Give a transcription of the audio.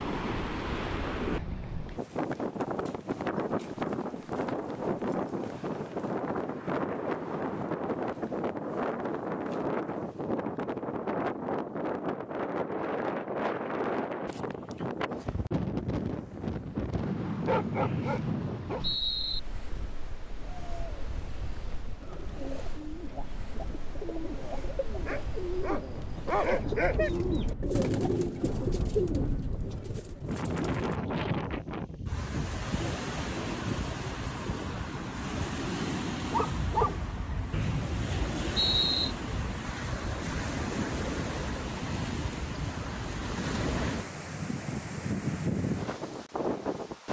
(no speech)